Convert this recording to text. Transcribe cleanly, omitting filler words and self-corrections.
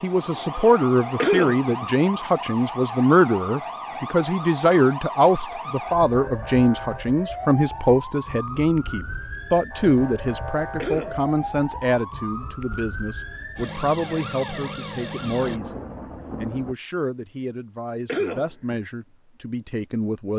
He was a supporter of the theory that James Hutchings was the murderer because he desired to oust the father of James Hutchings from his post as head gamekeeper. Thought, too, that his practical, common-sense attitude to the business would probably help her to take it more easily, and he was sure that he had advised the best measure to be taken with William